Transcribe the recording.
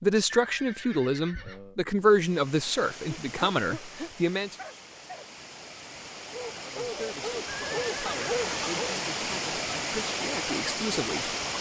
The destruction of feudalism, the conversion of the serf into the commoner, the immense Christianity exclusively,